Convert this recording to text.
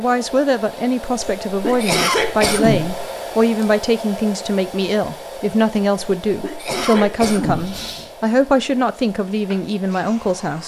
Otherwise, were there any prospect of avoiding it by delaying, or even by taking things to make me ill, if nothing else would do, till my cousin comes, I hope I should not think of leaving even my uncle's house.